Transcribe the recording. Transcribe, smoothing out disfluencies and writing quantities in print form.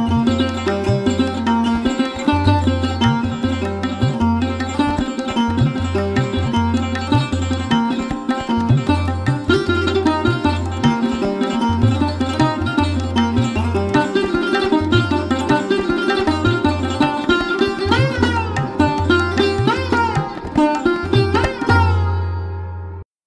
(no speech)